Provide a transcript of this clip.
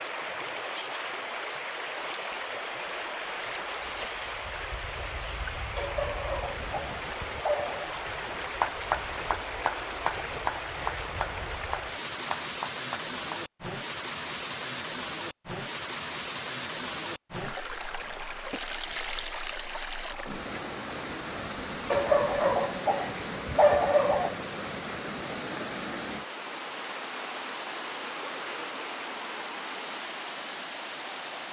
(no speech)